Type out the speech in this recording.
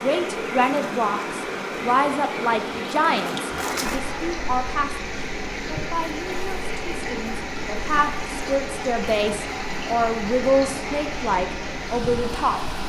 Great granite rocks rise up like giants to dispute our passage, but by numerous twistings, the path skirts their base or wiggles snake-like over the top